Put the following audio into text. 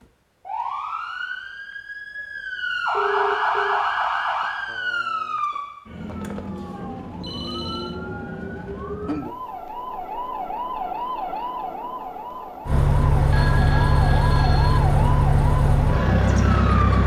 (no speech)